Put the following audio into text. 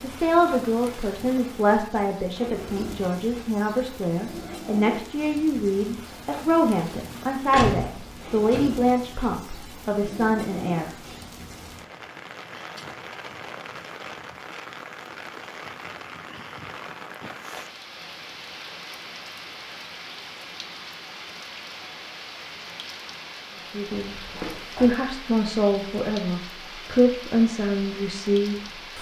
The sale of a dual person is blessed by a bishop at St. George's, Hanover Square, and next year you read at Roehampton on Saturday, the Lady Blanche comes of his son and heir. Who hast my soul forever, cup and sand you see,